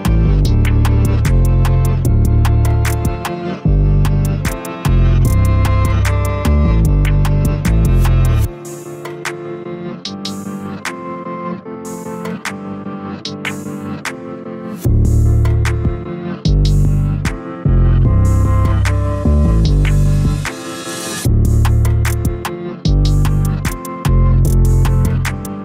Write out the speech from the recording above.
(no speech)